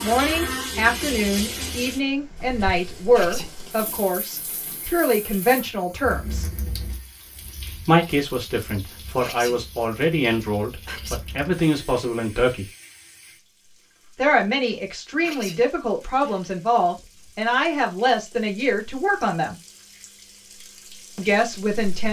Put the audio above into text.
Morning, afternoon, evening, and night were, of course, purely conventional terms. My case was different, for I was already enrolled, but everything is possible in Turkey. There are many extremely difficult problems involved, and I have less than a year to work on them. Guess within 10